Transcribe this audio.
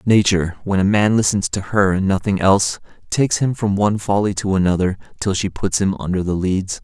Nature, when a man listens to her and nothing else, takes him from one folly to another till she puts him under the leads.